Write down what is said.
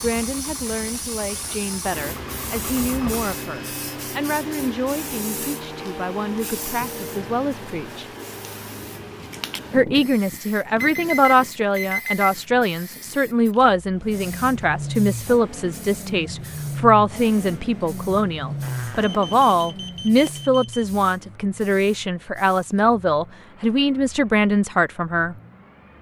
Brandon had learned to like Jane better as he knew more of her, and rather enjoyed being preached to by one who could practice as well as preach. Her eagerness to hear everything about Australia and Australians certainly was in pleasing contrast to Miss Phillips's distaste for all things and people colonial, but above all, Miss Phillips's want of consideration for Alice Melville had weaned Mr. Brandon's heart from her.